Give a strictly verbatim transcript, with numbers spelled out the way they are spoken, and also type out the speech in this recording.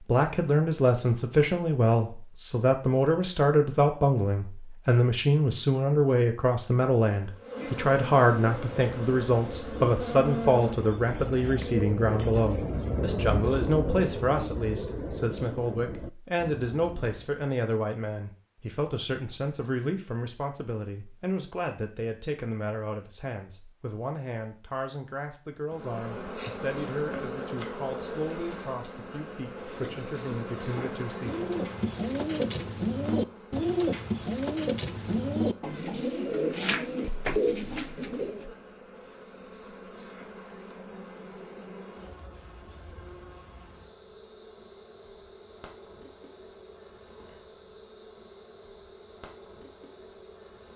Black had learned his lesson sufficiently well so that the motor was started without bungling, and the machine was soon under way across the meadowland. He tried hard not to think of the results of a sudden fall to the rapidly receding ground below. "This jungle is no place for us, at least," said Smith Oldwick, "and it is no place for any other white man." He felt a certain sense of relief from responsibility, and was glad that they had taken the matter out of his hands. With one hand Tarzan grasped the girl's arm and steadied her as the two crawled slowly across the few feet which intervened between the two seats.